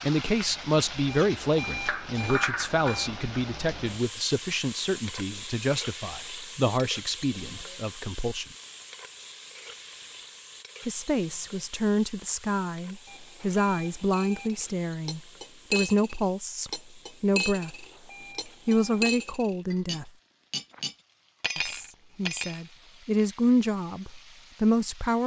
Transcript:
and the case must be very flagrant, in which its fallacy could be detected with sufficient certainty to justify the harsh expedient of compulsion. His face was turned to the sky, his eyes blindly staring. There was no pulse, no breath. He was already cold in death. "Yes," he said, "it is Gunjab, the most powerful